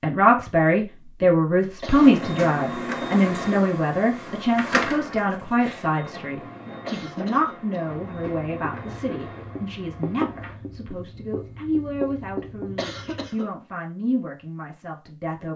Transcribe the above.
At Roxbury there were Ruth's ponies to drive, and in snowy weather a chance to coast down a quiet side street. She does not know her way about the city, and she is never supposed to go anywhere without her leash. You won't find me working myself to death over